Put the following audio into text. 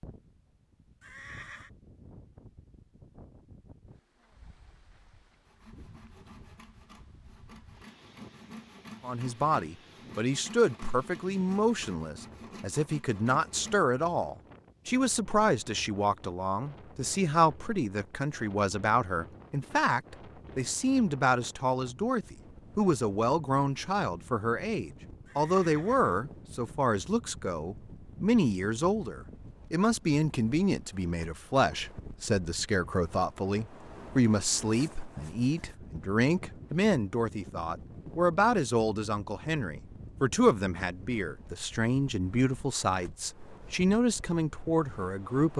on his body, but he stood perfectly motionless, as if he could not stir at all. She was surprised as she walked along to see how pretty the country was about her. In fact, they seemed about as tall as Dorothy, who was a well-grown child for her age, although they were, so far as looks go, many years older. "It must be inconvenient to be made of flesh," said the Scarecrow thoughtfully, "for you must sleep and eat and drink." The men, Dorothy thought, were about as old as Uncle Henry, for 2 of them had beard. The strange and beautiful sights. She noticed coming toward her a group